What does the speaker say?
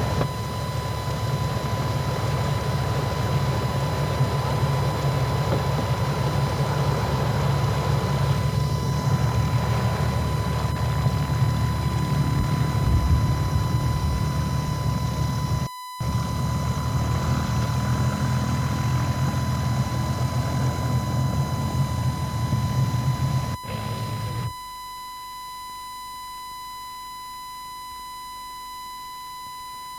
(no speech)